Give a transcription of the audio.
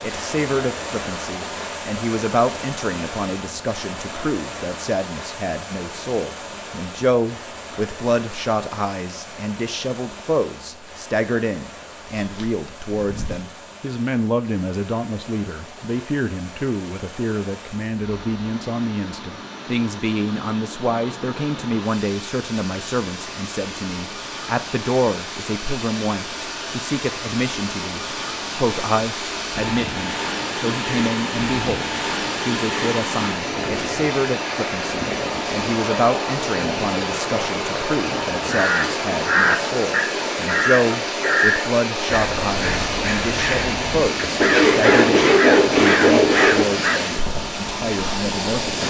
It savored of flippancy, and he was about entering upon a discussion to prove that sadness had no soul, when Joe, with bloodshot eyes and disheveled clothes, staggered in and reeled towards them. His men loved him as a dauntless leader. They feared him, too, with a fear that commanded obedience on the instant. Things being on this wise, there came to me one day certain of my servants, and said to me, At the door is a pilgrim wight, who seeketh admission to thee. Quoth I, Admit him. So he came in, and behold, he was a courtesan. It savored of flippancy, and he was about entering upon a discussion to prove that sadness had no soul, when Joe, with bloodshot eyes and disheveled clothes, staggered in and reeled towards them. Entire metamorphosis